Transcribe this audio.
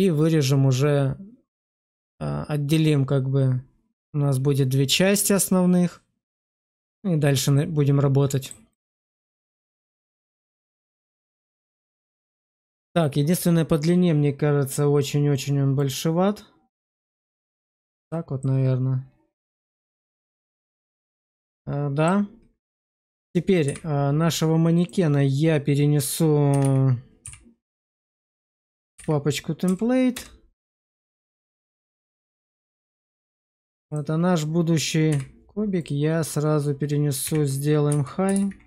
И вырежем уже, отделим как бы, у нас будет две части основных. И дальше будем работать. Так, единственное, по длине, мне кажется, очень-очень он большеват. Так вот, наверное. Да. Теперь нашего манекена я перенесу в папочку template. Это наш будущий кубик. Я сразу перенесу, сделаем high.